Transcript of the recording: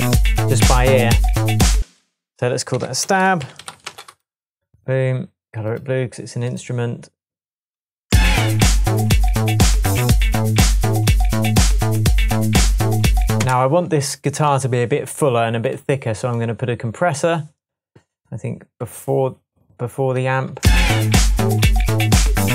just by ear. So let's call that a stab. Boom, colour it blue because it's an instrument. Now I want this guitar to be a bit fuller and a bit thicker, so I'm going to put a compressor, I think before the amp.